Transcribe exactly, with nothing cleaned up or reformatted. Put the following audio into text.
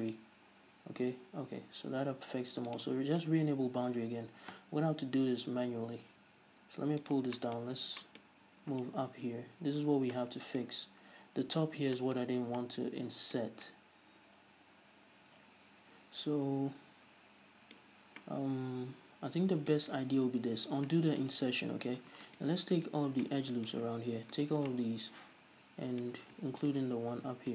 Okay, okay, so that affects them all. So we just re-enable boundary again. We're gonna have to do this manually. So let me pull this down. Let's move up here. This is what we have to fix. The top here is what I didn't want to insert. So um I think the best idea will be this. Undo the insertion, okay? And let's take all of the edge loops around here. Take all of these and including the one up here.